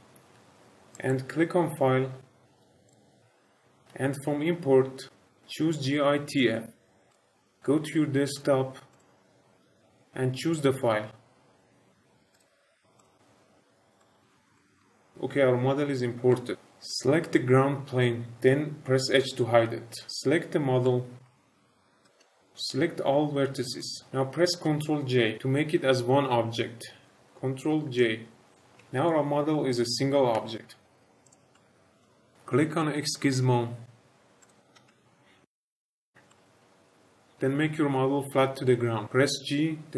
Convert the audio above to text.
and click on File, and from Import choose GITF. Go to your desktop and choose the file. Okay, our model is imported. Select the ground plane, then press H to hide it. Select the model. Select all vertices. Now press Ctrl J to make it as one object. Ctrl J. Now our model is a single object. Click on X gizmo. Then make your model flat to the ground. Press G.